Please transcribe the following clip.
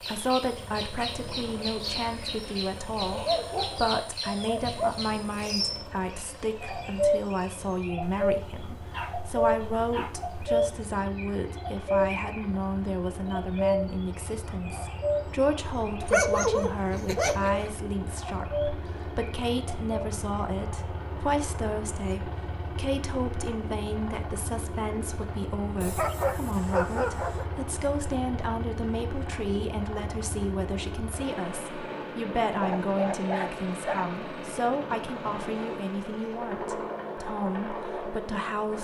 I saw that I'd practically no chance with you at all, but I made up my mind I'd stick until I saw you marry him. So I wrote just as I would if I hadn't known there was another man in existence. George Holt was watching her with eyes lynx-sharp, but Kate never saw it. Twice Thursday, Kate hoped in vain that the suspense would be over. Come on, Robert. Let's go stand under the maple tree and let her see whether she can see us. You bet I'm going to make things come, so I can offer you anything you want. Tom, but the house